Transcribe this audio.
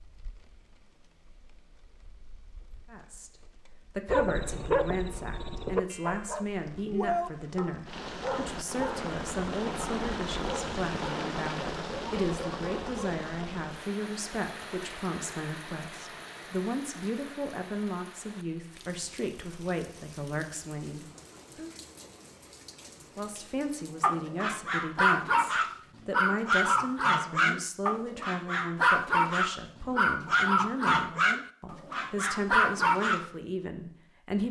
The cupboards had been ransacked, and its last man beaten up for the dinner, which was served to us on old silver dishes flapping about. It is the great desire I have for your respect which prompts my request. The once beautiful ebon locks of youth are streaked with white like a lark's wing. Whilst fancy was leading us a giddy dance, that my destined husband was slowly traveling on foot through Russia, Poland, and Germany. His temper is wonderfully even, and he